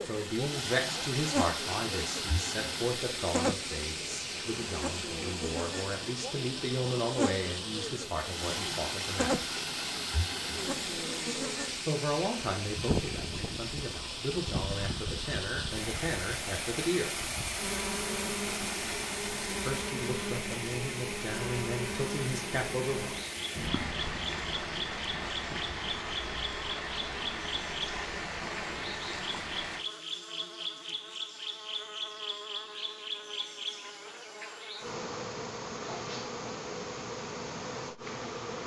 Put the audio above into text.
So being vexed to his heart by this, he set forth at dawn of days with the young to reward, or at least to meet the yeoman on the way and ease his heart of what he thought of the matter. So for a long time they both of them went hunting about, Little John after the tanner, and the tanner after the deer. First he looked up and then he looked down, and then tilting his cap over